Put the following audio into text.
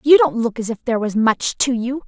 You don't look as if there was much to you.